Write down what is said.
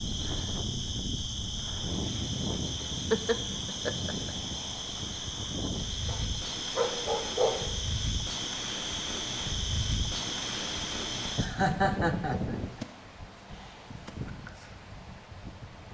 (no speech)